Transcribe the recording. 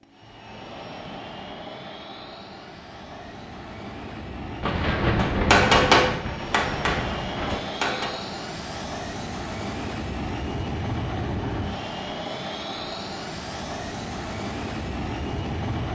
(no speech)